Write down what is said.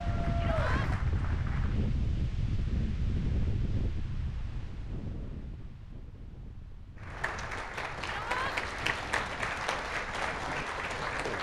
(no speech)